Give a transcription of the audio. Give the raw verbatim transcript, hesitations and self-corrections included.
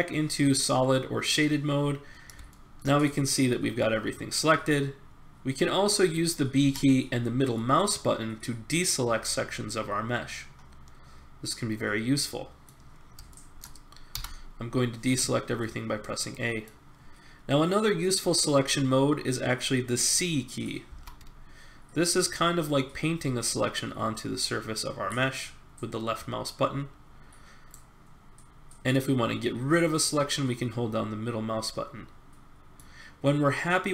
back into solid or shaded mode. Now we can see that we've got everything selected. We can also use the B key and the middle mouse button to deselect sections of our mesh. This can be very useful. I'm going to deselect everything by pressing A. Now another useful selection mode is actually the C key. This is kind of like painting a selection onto the surface of our mesh with the left mouse button. And if we want to get rid of a selection, we can hold down the middle mouse button. When we're happy